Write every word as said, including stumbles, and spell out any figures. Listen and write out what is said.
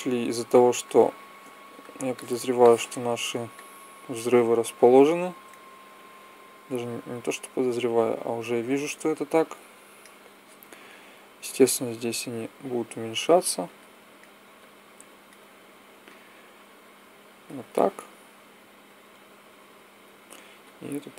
из-за того, что я подозреваю, что наши взрывы расположены. Даже не то, что подозреваю, а уже вижу, что это так. Естественно, здесь они будут уменьшаться. Вот так. И это